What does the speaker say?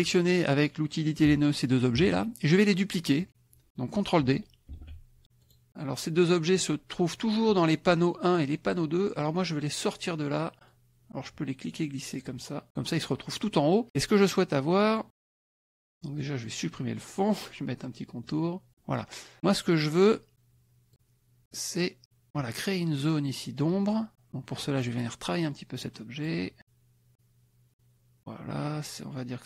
sélectionner avec l'outil d'étirer les nœuds ces deux objets là, et je vais les dupliquer. Donc CTRL D. Alors ces deux objets se trouvent toujours dans les panneaux 1 et les panneaux 2, alors moi je vais les sortir de là. Alors je peux les cliquer et glisser comme ça ils se retrouvent tout en haut. Et ce que je souhaite avoir, donc déjà je vais supprimer le fond, je vais mettre un petit contour. Voilà. Moi ce que je veux, c'est voilà, créer une zone ici d'ombre. Donc pour cela je vais venir travailler un petit peu cet objet. Voilà, on va dire que